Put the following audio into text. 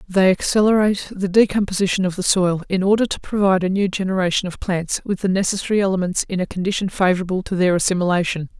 They accelerate the decomposition of the soil in order to provide a new generation of plants with the necessary elements in a condition favourable to their assimilation.